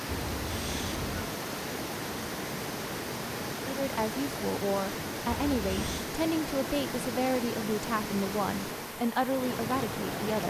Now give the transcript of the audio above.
As usual, or, at any rate, tending to abate the severity of the attack in the one, and utterly eradicate the other.